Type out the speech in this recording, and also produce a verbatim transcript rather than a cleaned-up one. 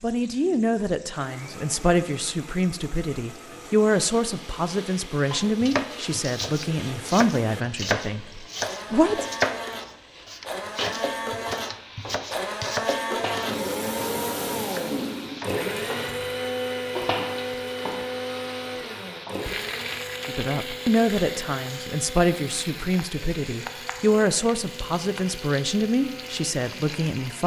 Bunny, do you know that at times, in spite of your supreme stupidity, you are a source of positive inspiration to me? She said, looking at me fondly, I ventured to think. What? Keep it up. Know that at times, in spite of your supreme stupidity, you are a source of positive inspiration to me? She said, looking at me fondly.